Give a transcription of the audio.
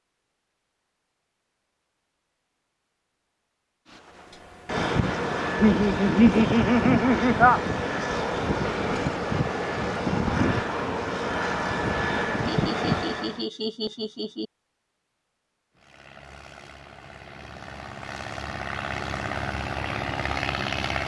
(no speech)